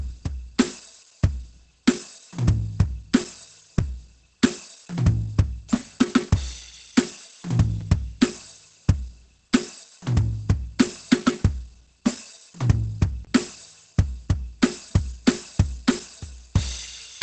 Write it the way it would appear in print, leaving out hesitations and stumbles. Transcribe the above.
(no speech)